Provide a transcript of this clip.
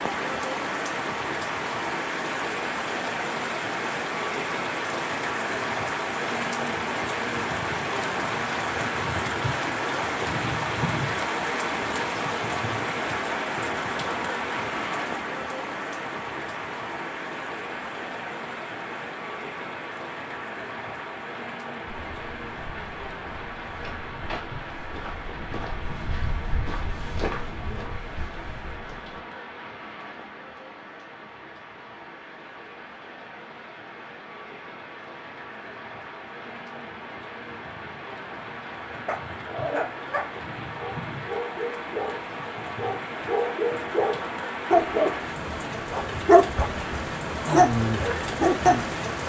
(no speech)